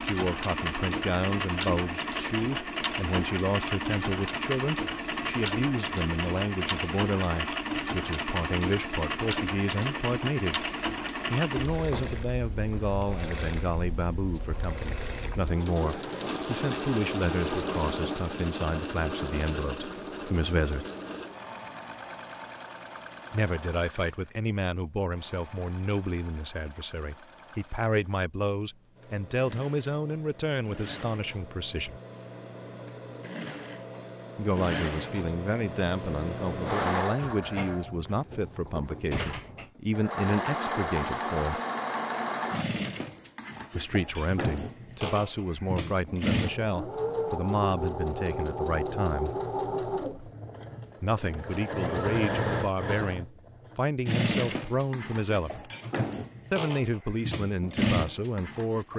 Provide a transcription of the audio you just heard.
She wore cotton print gowns and bulged shoes, and when she lost her temper with the children, she abused them in the language of the borderline, which is part English, part Portuguese, and part native. He had the noise of the Bay of Bengal and a Bengali babu for company, nothing more. He sent foolish letters with crosses tucked inside the flaps of the envelopes to Miss Vezard. Never did I fight with any man who bore himself more nobly than this adversary. He parried my blows and dealt home his own in return with astonishing precision. Golightly was feeling very damp and uncomfortable, and the language he used was not fit for publication, even in an expurgated form. The streets were empty. Tabasu was more frightened than Michelle, for the mob had been taken at the right time. Nothing could equal the rage of the barbarian, finding himself thrown from his elephant. 7 native policemen in Tabasu and 4